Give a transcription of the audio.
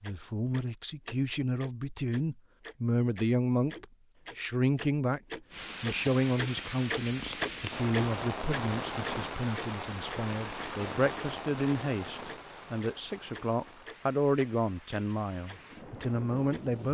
"The former executioner of Bethune," murmured the young monk, shrinking back, and showing on his countenance the feeling of repugnance which his penitence inspired. They breakfasted in haste, and at 6 o'clock had already gone 10 miles. But in a moment they both